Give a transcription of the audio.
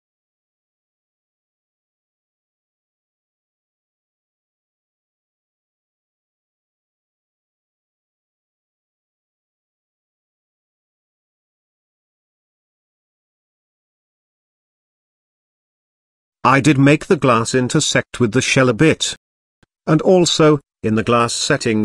I did make the glass intersect with the shell a bit. And also, in the glass setting,